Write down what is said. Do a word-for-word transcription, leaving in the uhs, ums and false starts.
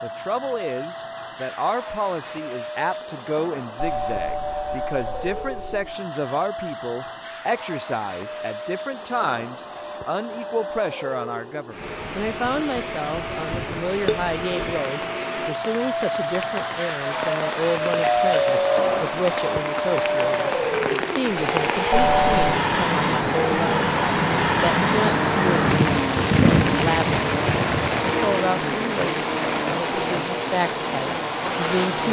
The trouble is that our policy is apt to go in zigzags because different sections of our people exercise at different times unequal pressure on our government. When I found myself on the familiar Highgate Road, pursuing such a different errand from that old one of pleasure with which it was associated, it seemed as if a complete change had come on my whole life. That next room was labyrinth, full of three ways to make religious sacrifice, to being too